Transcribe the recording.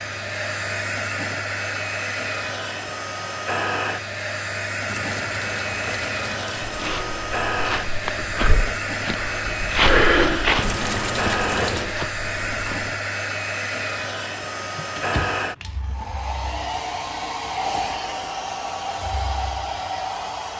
(no speech)